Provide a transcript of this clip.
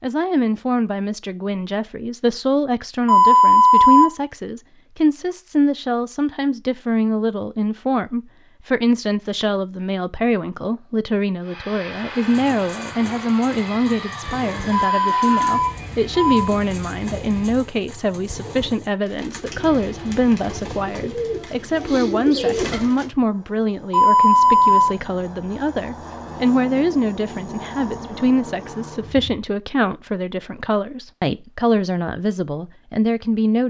As I am informed by Mr. Gwyn Jeffreys, the sole external difference between the sexes consists in the shells sometimes differing a little in form. For instance, the shell of the male periwinkle, Littorina littoria, is narrower and has a more elongated spire than that of the female. It should be borne in mind that in no case have we sufficient evidence that colors have been thus acquired, except where one sex is much more brilliantly or conspicuously colored than the other, and where there is no difference in habits between the sexes sufficient to account for their different colors. Colors are not visible, and there can be no